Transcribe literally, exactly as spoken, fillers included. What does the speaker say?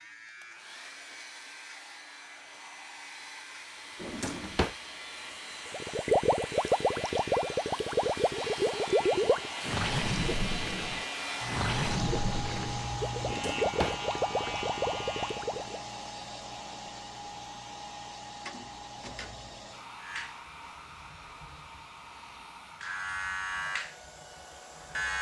(no speech)